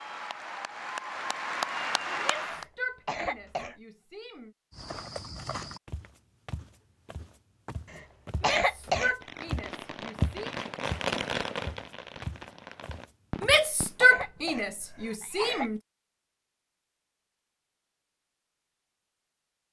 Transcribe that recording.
Mr. Penis, you seem... Mr. Penis, you seem... Mr. Penis, you seem...